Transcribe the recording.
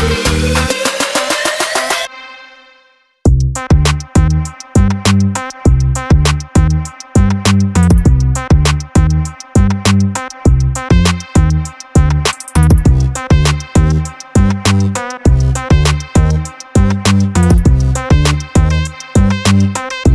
(no speech)